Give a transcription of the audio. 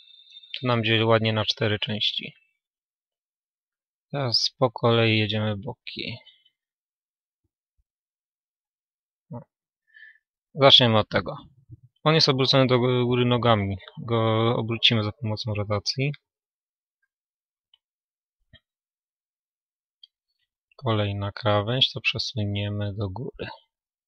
To nam dzieli ładnie na 4 części. Teraz po kolei jedziemy boki. Zaczniemy od tego. On jest obrócony do góry nogami. Go obrócimy za pomocą rotacji. Kolejna krawędź to przesuniemy do góry.